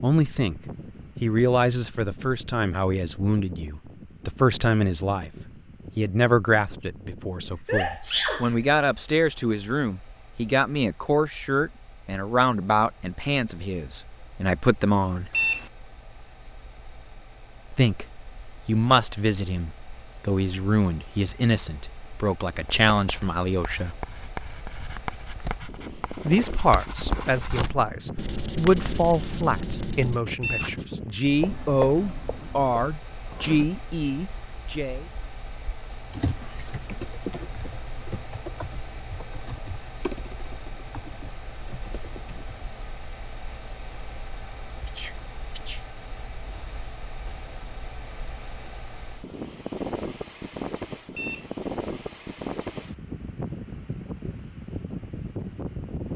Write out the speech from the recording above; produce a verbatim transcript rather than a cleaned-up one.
Only think, he realizes for the first time how he has wounded you. The first time in his life. He had never grasped it before so fully. When we got upstairs to his room, he got me a coarse shirt and a roundabout and pants of his, and I put them on. Think. You must visit him. Though he is ruined, he is innocent. Broke like a challenge from Alyosha. These parts, as he implies, would fall flat in motion pictures. G O R G E J.